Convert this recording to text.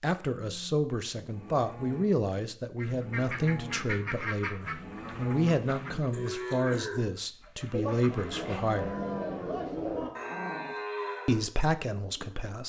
After a sober second thought, we realized that we had nothing to trade but labor, and we had not come as far as this to be laborers for hire. These pack animals could pass.